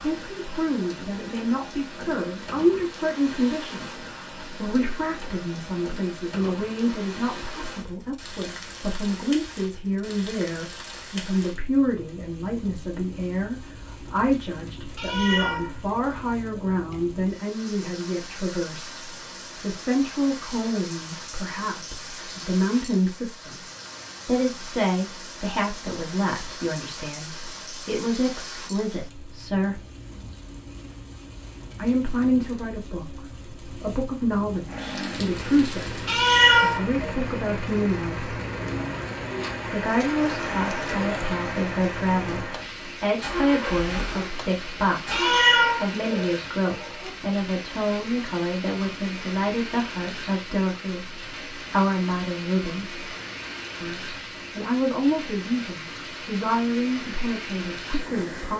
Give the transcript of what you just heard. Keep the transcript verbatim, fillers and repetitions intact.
This concludes that it may not be curved under certain conditions, or refracted in some places in a way that is not possible elsewhere. But from glimpses here and there, and from the purity and lightness of the air, I judged that we were on far higher ground than any we had yet traversed. The central cone, perhaps, of the mountain system. That is to say, the half that was left, you understand. It was exquisite, sir. I am planning to write a book, a book of knowledge, in the true sense, a great book about human life. The garden was crossed by a path of red gravel, edged by a border of thick box, of many years' growth, and of a tone and color that would have delighted the heart of Delacroix, our modern Rubens. And I was almost as eager, desiring to penetrate as quickly as possible